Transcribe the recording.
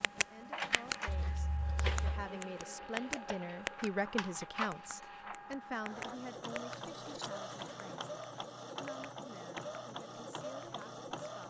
At the end of 12 days, after having made a splendid dinner, he reckoned his accounts, and found that he had only 50,000 francs left, economical man, who had concealed half of his